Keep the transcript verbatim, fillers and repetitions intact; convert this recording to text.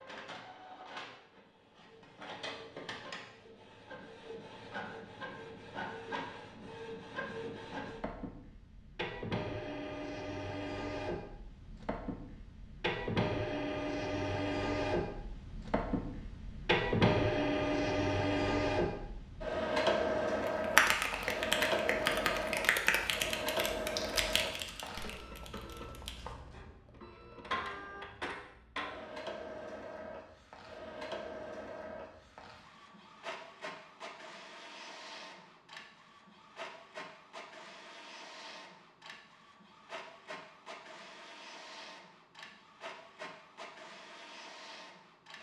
(no speech)